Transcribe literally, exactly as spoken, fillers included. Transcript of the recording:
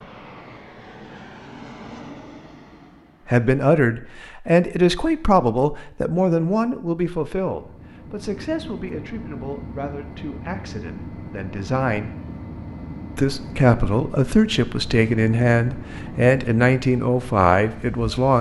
have been uttered, and it is quite probable that more than one will be fulfilled. But success will be attributable rather to accident than design. This capital, a third ship was taken in hand, and in nineteen oh five it was launched.